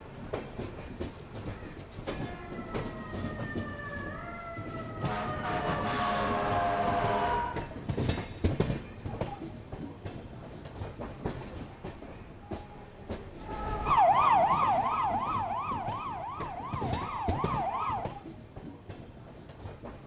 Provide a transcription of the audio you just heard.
(no speech)